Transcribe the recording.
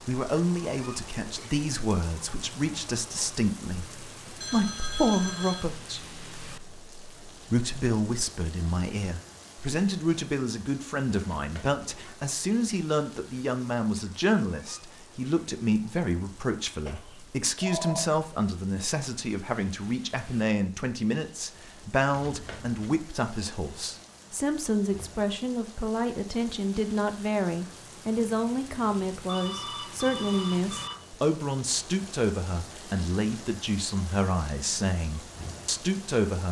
We were only able to catch these words which reached us distinctly. "My poor Robert." Rouletabille whispered in my ear. I presented Rouletabille as a good friend of mine, but as soon as he learnt that the young man was a journalist, he looked at me very reproachfully, excused himself under the necessity of having to reach Epinay in 20 minutes, bowed and whipped up his horse. Simpson's expression of polite attention did not vary, and his only comment was, "Certainly, miss." Oberon stooped over her and laid the juice on her eyes, saying,